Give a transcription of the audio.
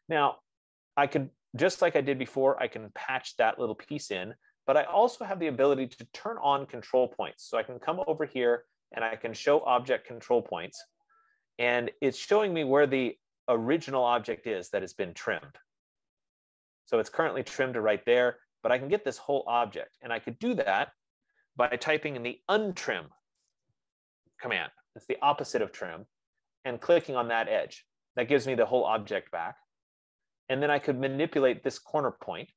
Now, I could, just like I did before, I can patch that little piece in, but I also have the ability to turn on control points. So I can come over here and I can show object control points, and it's showing me where the original object is that has been trimmed. So it's currently trimmed to right there, but I can get this whole object, and I could do that by typing in the untrim command. It's the opposite of trim, and clicking on that edge. That gives me the whole object back. And then I could manipulate this corner point.